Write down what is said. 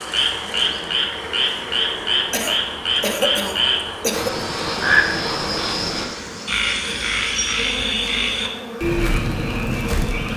(no speech)